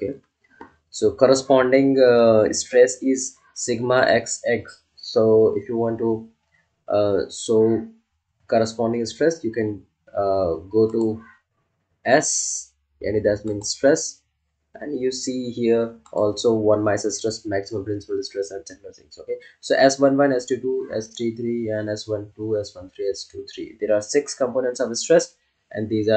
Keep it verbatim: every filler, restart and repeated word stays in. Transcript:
Okay, so corresponding uh, stress is sigma x x. So if you want to uh, show corresponding stress, you can uh, go to S, and that means stress, and you see here also one minus stress, maximum principal stress, and etc. things. Okay, so S one one, S two two, S three three, and S one two, S one three, S two three. There are six components of stress, and these are